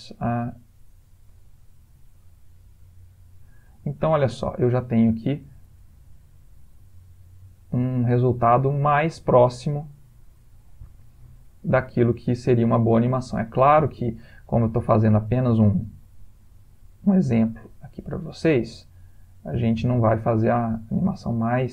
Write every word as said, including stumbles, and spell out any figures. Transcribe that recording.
Ah, então, olha só, eu já tenho aqui um resultado mais próximo daquilo que seria uma boa animação. É claro que, como eu estou fazendo apenas um, um exemplo aqui para vocês, a gente não vai fazer a animação mais